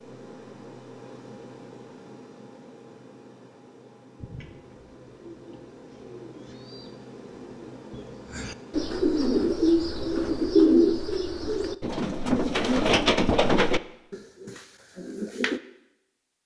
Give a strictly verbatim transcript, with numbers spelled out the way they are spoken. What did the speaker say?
(no speech)